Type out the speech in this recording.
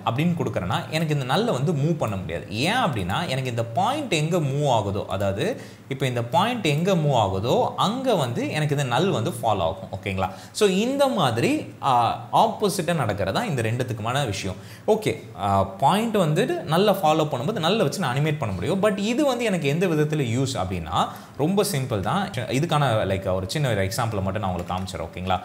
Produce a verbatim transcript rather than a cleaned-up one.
அப்படின்னு கொடுக்குறேன்னா எனக்கு இந்த நல்லை வந்து மூவ் பண்ண முடியாது. ஏன் அப்படின்னா எனக்கு இந்த பாயிண்ட் எங்கே மூவ் ஆகுதோ, அதாவது இப்போ இந்த பாயிண்ட் எங்கே மூவ் ஆகுதோ அங்கே வந்து எனக்கு இந்த நல் வந்து ஃபாலோ ஆகும். ஓகேங்களா? ஸோ இந்த மாதிரி ஆப்போசிட்டாக நடக்கிறதா இந்த ரெண்டுத்துக்குமான விஷயம். ஓகே, பாயிண்ட் வந்துட்டு நல்லா ஃபாலோ பண்ணும்போது நல்லா வச்சு நான் அனிமேட் பண்ண முடியும். பட் இது வந்து எனக்கு எந்த விதத்தில் யூஸ் அப்படின்னா ரொம்ப சிம்பிள் தான். இதுக்கான லைக் ஒரு சின்ன ஒரு எக்ஸாம்பிளை மட்டும் நான் உங்களுக்கு காமிச்சிடுறேன். ஓகேங்களா?